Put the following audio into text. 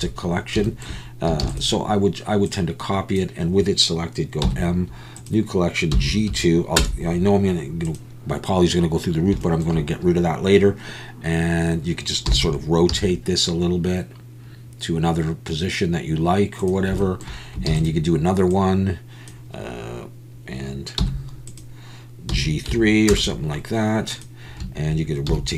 collection. So I would tend to copy it, and with it selected, go M, new collection, G2. I know I'm going to, my poly's going to go through the roof, but I'm going to get rid of that later. And you can just sort of rotate this a little bit to another position that you like or whatever. And you could do another one, and G3 or something like that. And you could rotate